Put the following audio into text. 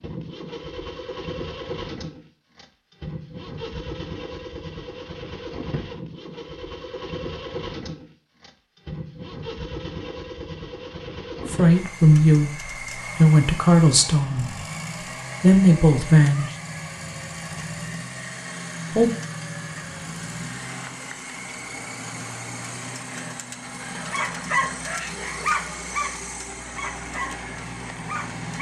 Fright from you, I went to Cardlestone. Then they both vanished. Oh.